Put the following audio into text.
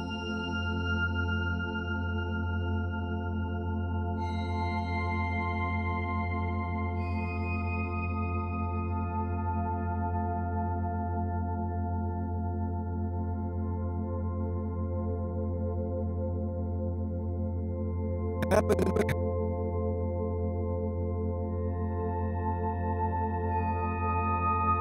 (no speech)